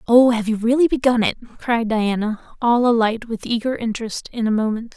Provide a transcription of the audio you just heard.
"Oh, have you really begun it?" cried Diana, all alight with eager interest in a moment.